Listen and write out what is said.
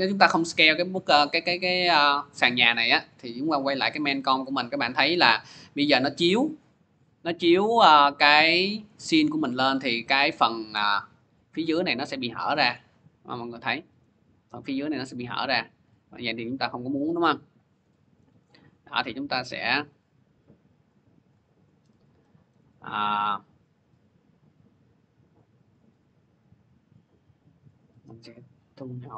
Nếu chúng ta không scale cái sàn nhà này á, thì chúng ta quay lại cái main com của mình, các bạn thấy là bây giờ nó chiếu cái scene của mình lên thì cái phần phía dưới này nó sẽ bị hở ra. Mọi người thấy phần phía dưới này nó sẽ bị hở ra, vậy thì chúng ta không có muốn, đúng không? Đó, thì chúng ta sẽ mình sẽ thu nhỏ